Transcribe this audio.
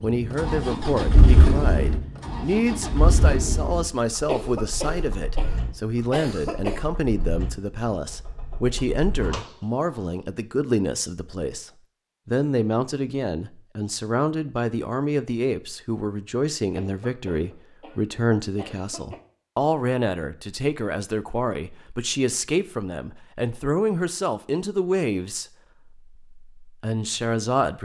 When he heard the report, he cried, "Needs must I solace myself with the sight of it." So he landed and accompanied them to the palace, which he entered, marveling at the goodliness of the place. Then they mounted again, and surrounded by the army of the apes who were rejoicing in their victory, returned to the castle. All ran at her to take her as their quarry, but she escaped from them, and throwing herself into the waves, and Shahrazad